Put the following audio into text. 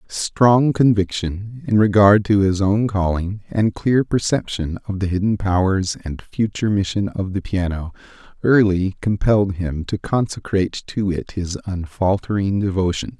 strong conviction in regard to his own calling, and clear perception of the hidden powers and future mission of the piano early compelled him to consecrate to it his unfaltering devotion.